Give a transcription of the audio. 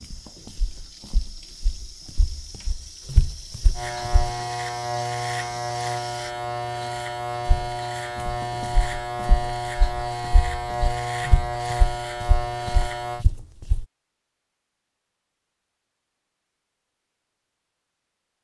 (no speech)